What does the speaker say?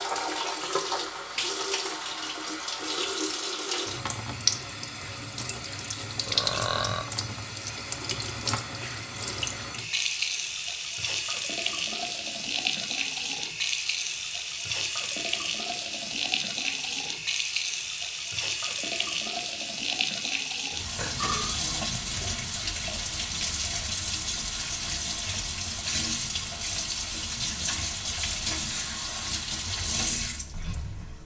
(no speech)